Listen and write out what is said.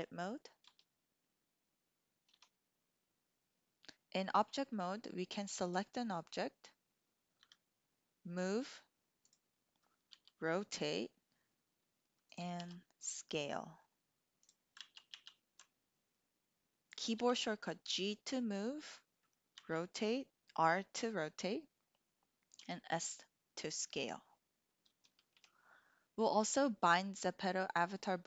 mode. In object mode, we can select an object, move, rotate, and scale. Keyboard shortcut G to move, rotate, R to rotate, and S to scale. We'll also bind Zepeto avatar